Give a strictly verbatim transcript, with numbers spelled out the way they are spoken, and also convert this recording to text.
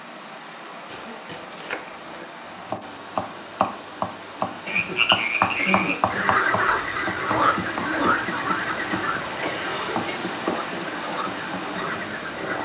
(no speech)